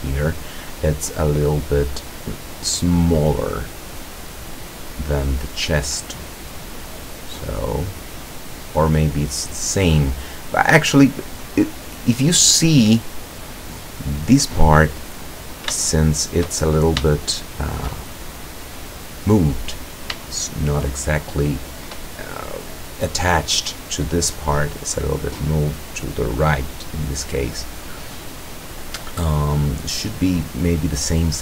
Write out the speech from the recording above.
here, it's a little bit smaller than the chest. So, or maybe it's the same. But actually, if you see this part, since it's a little bit moved, it's not exactly attached to this part, it's a little bit moved to the right in this case. Should be maybe the same